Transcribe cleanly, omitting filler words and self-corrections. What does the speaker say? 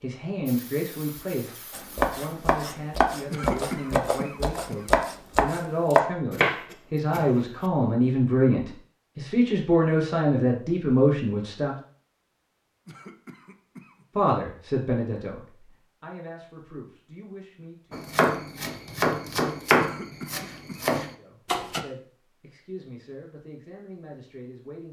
his hand gracefully placed one upon his hat, the other glistening with white waistcoat, but not at all tremulous. His eye was calm and even brilliant. His features bore no sign of that deep emotion which stopped. "Father," said Benedetto, "I have asked for proofs. Do you wish me to..." said, "Excuse me, sir, but the examining magistrate is waiting